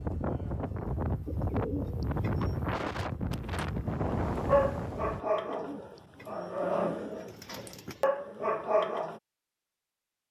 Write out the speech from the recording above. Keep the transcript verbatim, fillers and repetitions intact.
(no speech)